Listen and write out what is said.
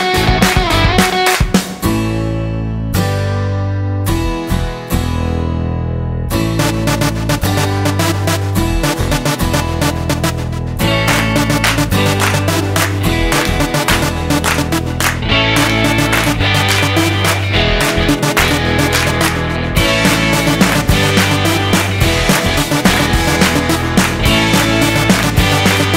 (no speech)